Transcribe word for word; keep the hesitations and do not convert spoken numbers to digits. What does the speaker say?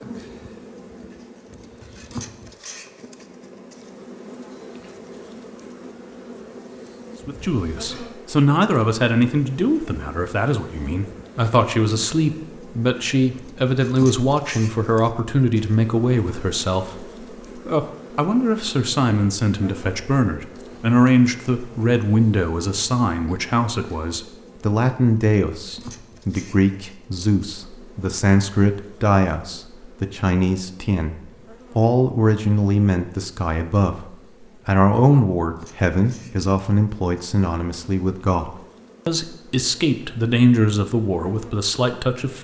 With Julius. So neither of us had anything to do with the matter, if that is what you mean. I thought she was asleep, but she evidently was watching for her opportunity to make away with herself. Oh, I wonder if Sir Simon sent him to fetch Bernard, and arranged the red window as a sign which house it was. The Latin Deus, the Greek Zeus, the Sanskrit Dayas, the Chinese Tian, all originally meant the sky above. And our own word, heaven, is often employed synonymously with God. Has escaped the dangers of the war with but a slight touch of